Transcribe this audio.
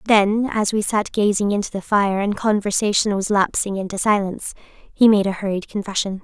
Then, as we sat gazing into the fire and conversation was lapsing into silence, he made a hurried confession.